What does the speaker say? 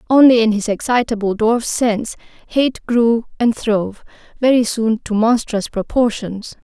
Only in his excitable dwarf sense, hate grew and throve, very soon to monstrous proportions.